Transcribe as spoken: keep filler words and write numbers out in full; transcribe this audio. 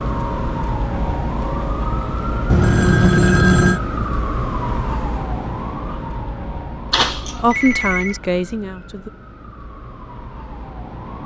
Oftentimes gazing out of the